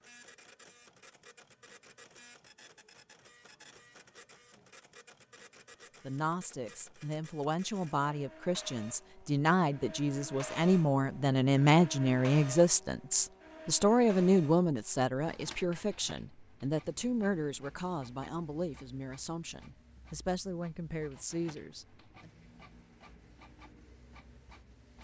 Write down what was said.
The Gnostics, an influential body of Christians, denied that Jesus was any more than an imaginary existence. The story of a nude woman, etc., is pure fiction, and that the 2 murders were caused by unbelief is mere assumption, especially when compared with Caesar's.